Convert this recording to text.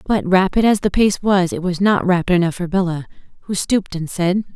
But rapid as the pace was, it was not rapid enough for Bella, who stooped and said,